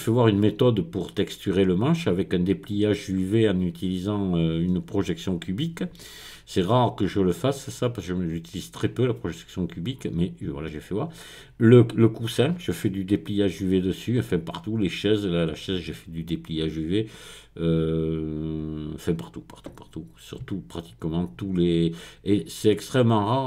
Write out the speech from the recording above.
Je vais voir une méthode pour texturer le manche avec un dépliage UV en utilisant une projection cubique. C'est rare que je le fasse, ça, parce que j'utilise très peu la projection cubique, mais voilà, j'ai fait voir. Le coussin, je fais du dépliage UV dessus, enfin partout, les chaises, là, la chaise, j'ai fait du dépliage UV, enfin partout, surtout pratiquement tous les... Et c'est extrêmement rare.